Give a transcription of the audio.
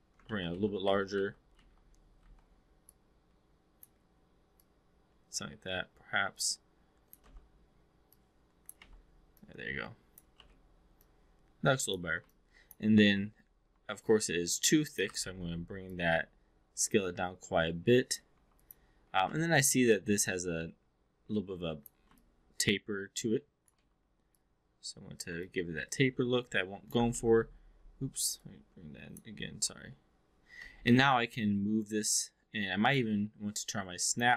bring it a little bit larger. Something like that, perhaps. There you go. That looks a little better. And then, of course, it is too thick, so I'm going to bring that, scale it down quite a bit. And then I see that this has a little bit of a taper to it. So I want to give it that taper look that I'm going for. Oops, let me bring that again, sorry. And now I can move this, and I might even want to turn my snap